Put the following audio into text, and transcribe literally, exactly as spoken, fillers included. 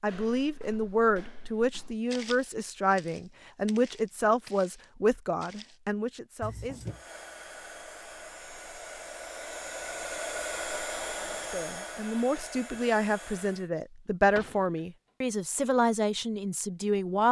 I believe in the Word to which the universe is striving, and which itself was with God, and which itself is. And the more stupidly I have presented it, the better for me. Of civilization in subduing wild